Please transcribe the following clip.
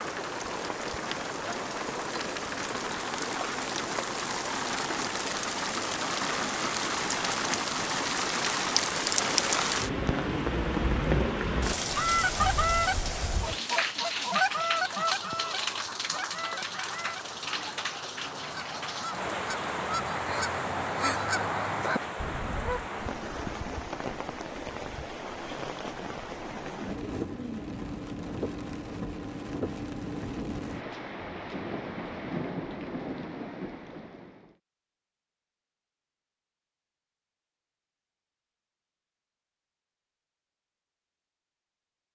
(no speech)